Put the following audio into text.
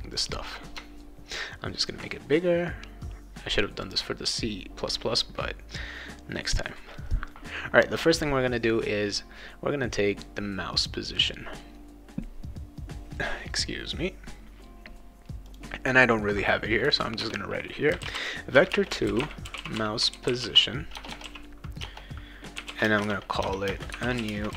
this stuff. I'm just gonna make it bigger. I should have done this for the C++, but next time. Alright, the first thing we're gonna do is we're gonna take the mouse position. Excuse me. And I don't really have it here, so I'm just gonna write it here. Vector2 mouse position. And I'm gonna call it a new